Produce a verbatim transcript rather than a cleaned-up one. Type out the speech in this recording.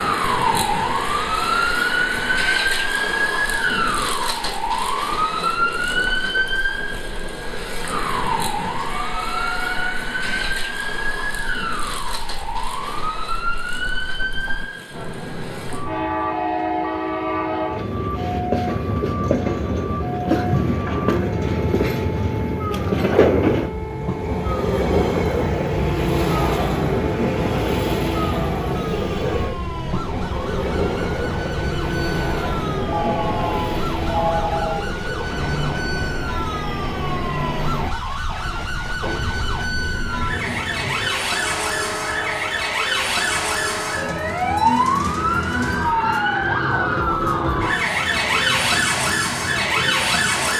(no speech)